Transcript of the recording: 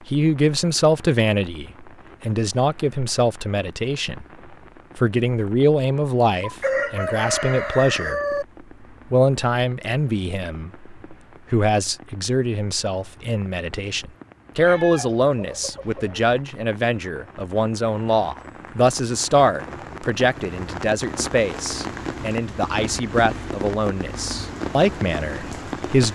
He who gives himself to vanity, and does not give himself to meditation, forgetting the real aim of life and grasping at pleasure, will in time envy him who has exerted himself in meditation. Terrible is aloneness with the judge and avenger of one's own law. Thus is a star projected into desert space and into the icy breath of aloneness. In like manner, his